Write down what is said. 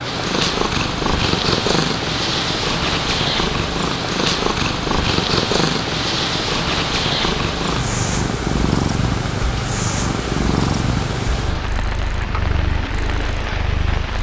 (no speech)